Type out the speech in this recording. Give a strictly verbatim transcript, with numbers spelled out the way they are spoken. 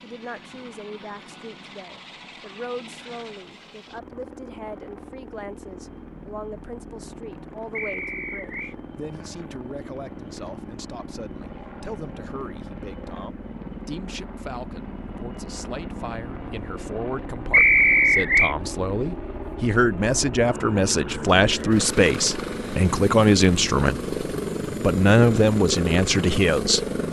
He did not choose any back street today, but rode slowly, with uplifted head and free glances, along the principal street all the way to the bridge. Then he seemed to recollect himself and stopped suddenly. "Tell them to hurry," he begged Tom. "Steamship Falcon reports a slight fire in her forward compartment," said Tom slowly. He heard message after message flash through space and click on his instrument, but none of them was in answer to his.